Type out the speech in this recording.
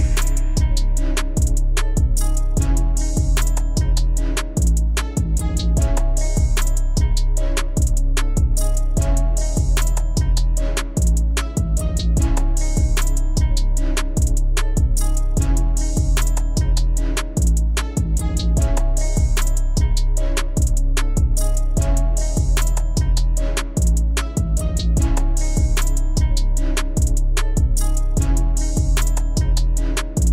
(no speech)